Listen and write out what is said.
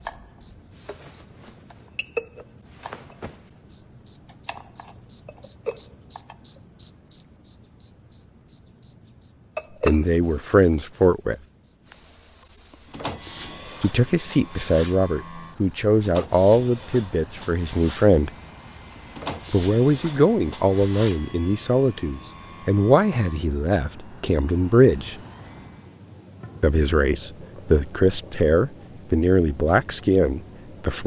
And they were friends forthwith. He took his seat beside Robert, who chose out all the tidbits for his new friend. But where was he going all alone in these solitudes? And why had he left Camden Bridge? Of his race, the crisp hair, the nearly black skin,